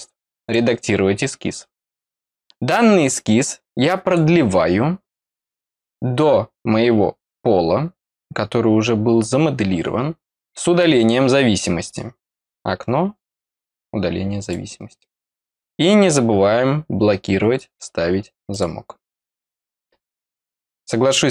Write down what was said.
редактировать эскиз. Данный эскиз я продлеваю до моего пола, который уже был замоделирован, с удалением зависимости. Окно, удаление зависимости. И не забываем блокировать, ставить замок. Соглашусь